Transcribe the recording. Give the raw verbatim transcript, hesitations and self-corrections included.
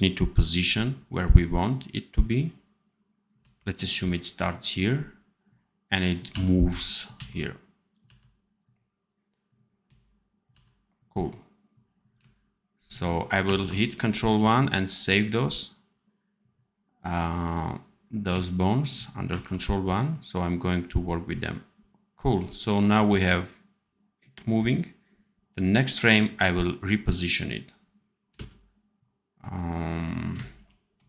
need to position where we want it to be. Let's assume it starts here and it moves here. Cool. So I will hit control one and save those uh, those bones under control one. So I'm going to work with them. Cool. So now we have it moving. The next frame I will reposition it. Um,